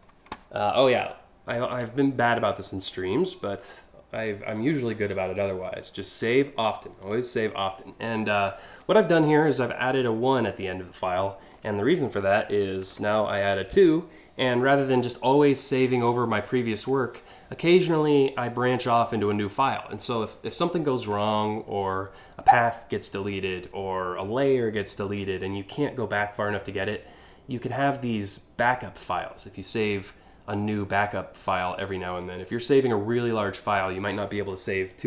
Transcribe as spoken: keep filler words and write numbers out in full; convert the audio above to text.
Uh, oh yeah, I, I've been bad about this in streams, but I've, I'm usually good about it otherwise. Just save often, always save often. And uh, what I've done here is I've added a one at the end of the file, and the reason for that is now I add a two, and rather than just always saving over my previous work, occasionally I branch off into a new file. And so if, if something goes wrong, or a path gets deleted, or a layer gets deleted, and you can't go back far enough to get it, you can have these backup files. If you save a new backup file every now and then, if you're saving a really large file, you might not be able to save two